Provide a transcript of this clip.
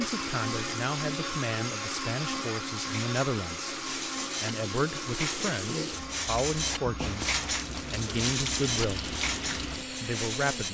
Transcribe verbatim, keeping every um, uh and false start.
Conde now had the command of the Spanish forces in the Netherlands, and Edward, with his friends, followed his fortunes and gained his goodwill. They were rapidly